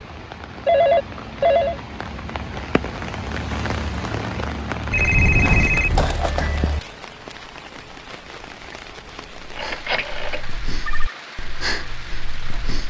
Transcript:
(no speech)